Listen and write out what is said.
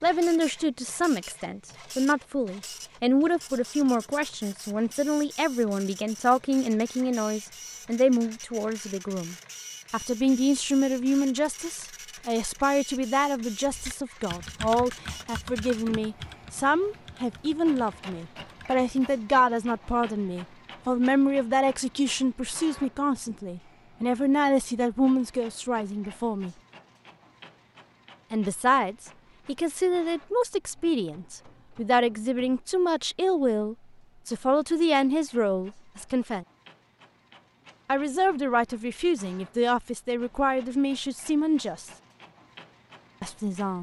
Levin understood to some extent, but not fully, and would have put a few more questions when suddenly everyone began talking and making a noise, and they moved towards the big room. After being the instrument of human justice, I aspire to be that of the justice of God. All have forgiven me. Some have even loved me. But I think that God has not pardoned me. For the memory of that execution pursues me constantly, and every night I see that woman's ghost rising before me. And besides, he considered it most expedient, without exhibiting too much ill will, to follow to the end his role as confessor. I reserve the right of refusing if the office they required of me should seem unjust.